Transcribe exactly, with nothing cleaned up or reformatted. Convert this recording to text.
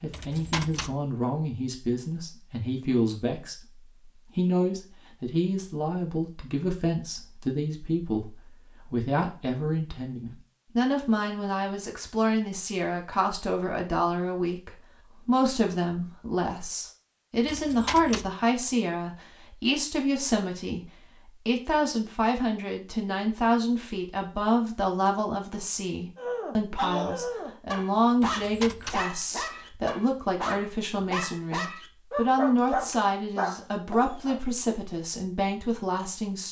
If anything has gone wrong in his business and he feels vexed, he knows that he is liable to give offense to these people without ever intending it. None of mine when I was exploring the Sierra cost over a dollar a week, most of them less. It is in the heart of the High Sierra, east of Yosemite, eight thousand five hundred to nine thousand feet above the level of the sea, and piles and long jagged crests that look like artificial masonry. But on the north side it is abruptly precipitous and banked with lasting